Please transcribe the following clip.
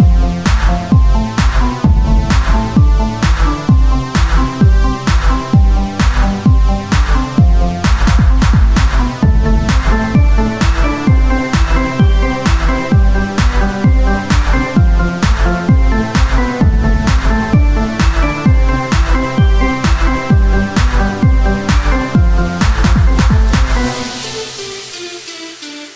(no speech)